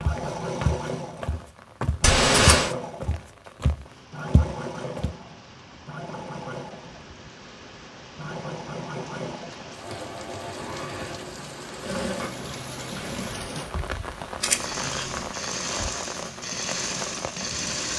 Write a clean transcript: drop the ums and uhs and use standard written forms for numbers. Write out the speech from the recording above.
(no speech)